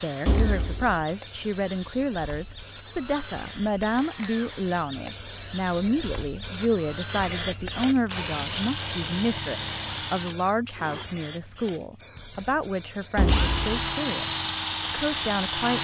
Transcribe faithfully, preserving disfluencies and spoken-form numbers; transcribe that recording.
There, to her surprise, she read in clear letters, Fidessa, Madame du Launay. Now immediately, Julia decided that the owner of the dog must be the mistress of the large house near the school, about which her friends were so curious. She coast down a quiet